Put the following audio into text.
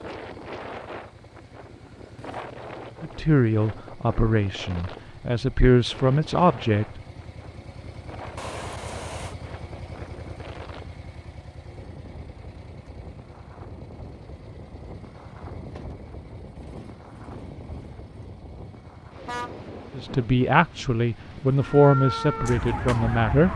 Material operation, as appears from its object, is to be actually when the form is separated from the matter,